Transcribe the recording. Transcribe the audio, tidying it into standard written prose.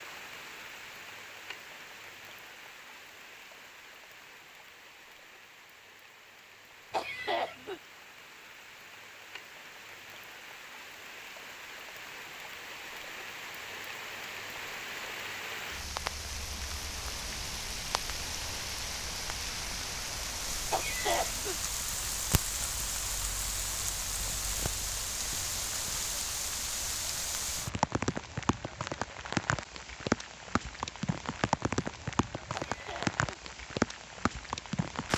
(no speech)